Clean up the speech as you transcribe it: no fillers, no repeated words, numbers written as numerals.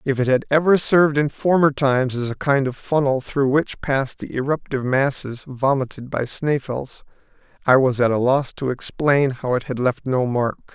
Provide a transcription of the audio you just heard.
if it had ever served in former times as a kind of funnel through which passed the eruptive masses vomited by Sneffels, I was at a loss to explain how it had left no mark.